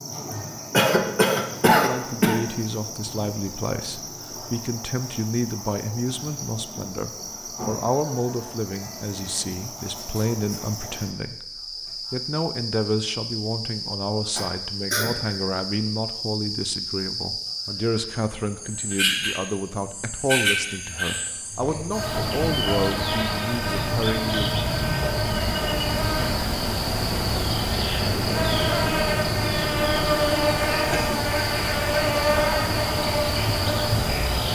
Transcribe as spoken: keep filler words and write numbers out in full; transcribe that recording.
Like the deities of this lively place, we can tempt you neither by amusement nor splendor, for our mode of living, as you see, is plain and unpretending. Yet no endeavours shall be wanting on our side to make Northanger Abbey not wholly disagreeable. My dearest Catherine, continued the other without at all listening to her, I would not for all the world be the means of hurrying you.